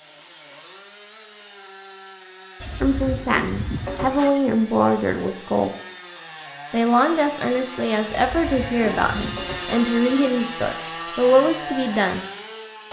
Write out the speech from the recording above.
Crimson satin, heavily embroidered with gold. They longed as earnestly as ever to hear about him, and to read in his book the what was to be done.